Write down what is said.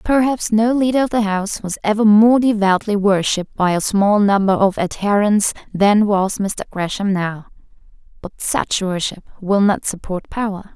Perhaps no leader of the house was ever more devoutly worshipped by a small number of adherents than was Mr. Gresham now. But such worship will not support power.